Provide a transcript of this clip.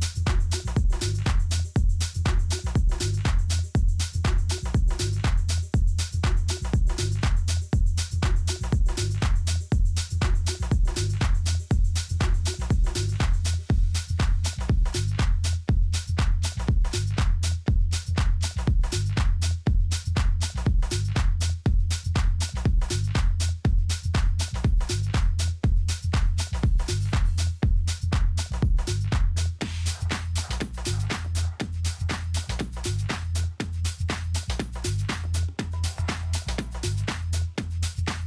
(no speech)